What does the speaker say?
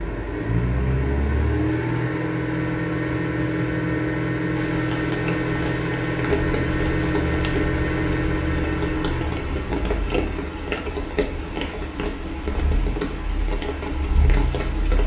(no speech)